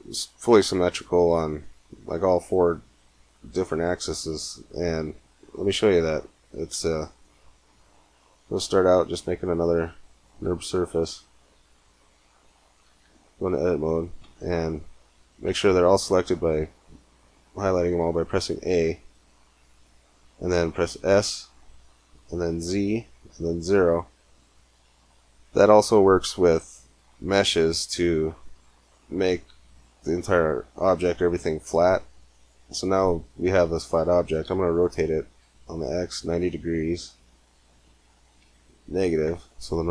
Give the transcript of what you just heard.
it's fully symmetrical on like all 4 different axes, and let me show you that. It's we'll start out just making another NURB surface. Go into edit mode and make sure they're all selected by highlighting them all by pressing A, and then press S, and then Z, and then 0. That also works with meshes to make the entire object, everything flat. So now we have this flat object. I'm going to rotate it on the X 90 degrees negative, so the